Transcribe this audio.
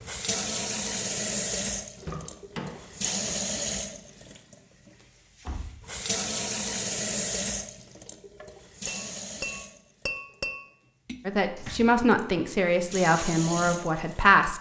That she must not think seriously of him or of what had passed.